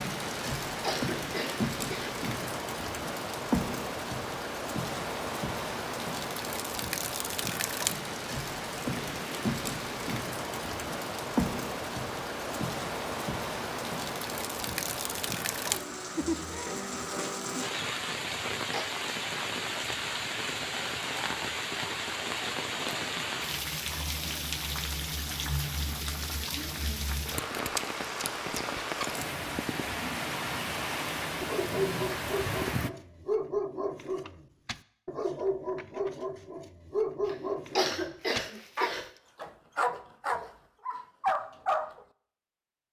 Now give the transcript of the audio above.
(no speech)